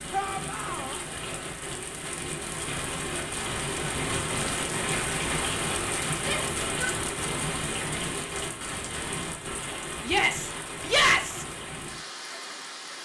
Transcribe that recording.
Yes! Yes!